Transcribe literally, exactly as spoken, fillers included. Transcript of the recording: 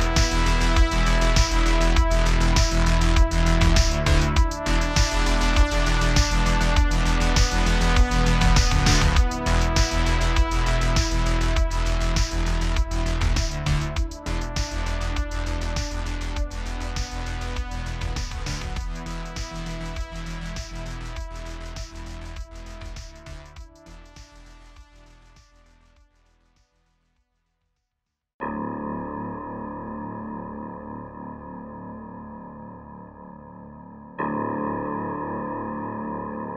(no speech)